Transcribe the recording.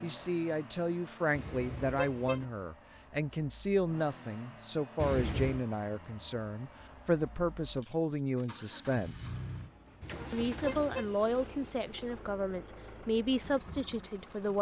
You see, I tell you frankly that I won her, and conceal nothing, so far as Jane and I are concerned, for the purpose of holding you in suspense. A reasonable and loyal conception of government may be substituted for the